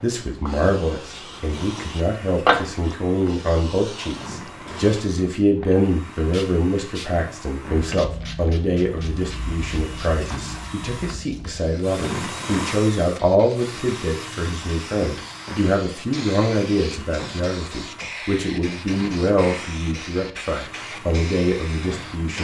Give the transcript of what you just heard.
This was marvelous, and he could not help kissing Tony on both cheeks, just as if he had been the Reverend Mr. Paxton himself on the day of the distribution of prizes. He took his seat beside Robert, who chose out all the tidbits for his new friend. You have a few wrong ideas about geography, which it would be well for you to rectify on the day of the distribution